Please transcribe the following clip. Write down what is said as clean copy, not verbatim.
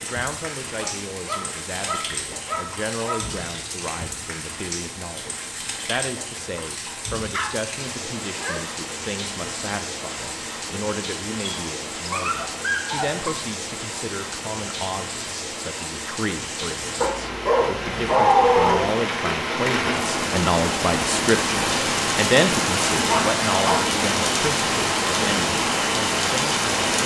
Grounds on which idealism is advocated are generally grounds derived from the theory of knowledge. That is to say, from a discussion of the conditions which things must satisfy in order that we may be able to know them. He then proceeds to consider common objects, such as a tree, for instance, with the difference between knowledge by acquaintance and knowledge by description, and then to consider what knowledge stems principally from any